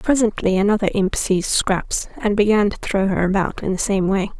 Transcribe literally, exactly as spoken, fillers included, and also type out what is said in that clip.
Presently another imp seized Scraps, and began to throw her about in the same way.